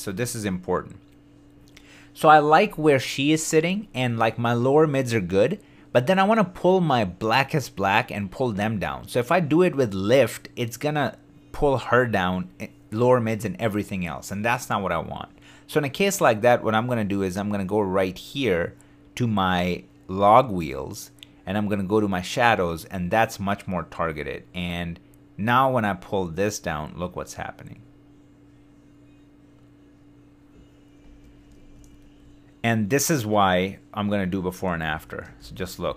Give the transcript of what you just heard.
So this is important. So I like where she is sitting, and like my lower mids are good, but then I want to pull my blackest black and pull them down. So if I do it with lift, it's gonna pull her down, lower mids and everything else, and that's not what I want. So in a case like that, what I'm gonna do is I'm gonna go right here to my log wheels, and I'm gonna go to my shadows, and that's much more targeted. And now when I pull this down, look what's happening. And this is why I'm gonna do before and after. So just look.